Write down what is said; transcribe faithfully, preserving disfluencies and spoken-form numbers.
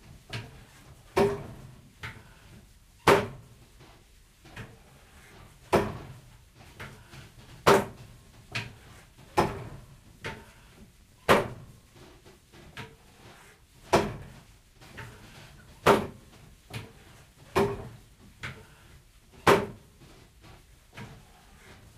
(no speech)